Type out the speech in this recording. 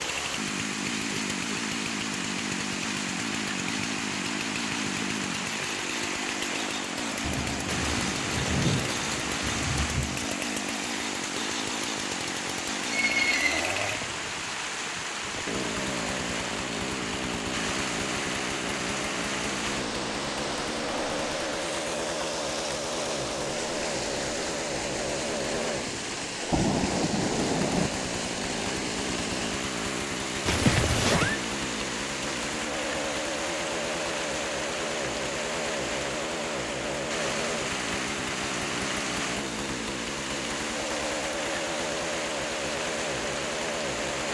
(no speech)